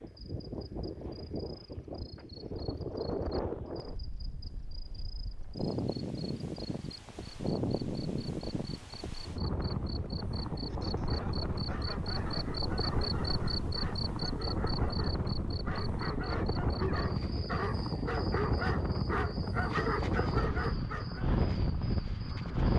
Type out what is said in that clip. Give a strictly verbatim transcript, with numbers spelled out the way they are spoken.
(no speech)